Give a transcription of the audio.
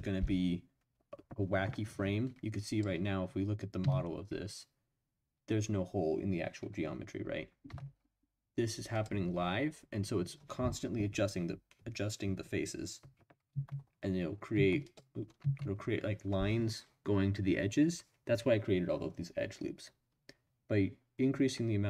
going to be a wacky frame. You can see right now, if we look at the model of this, there's no hole in the actual geometry, right? This is happening live, and so it's constantly adjusting the faces, and it'll create like lines going to the edges. That's why I created all of these edge loops. By increasing the amount